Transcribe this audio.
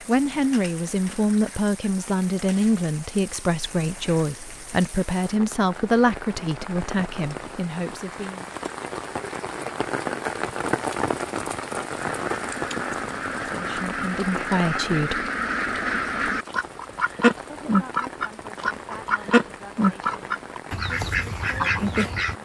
When Henry was informed that Perkins landed in England, he expressed great joy and prepared himself with alacrity to attack him in hopes of being... and inquietude.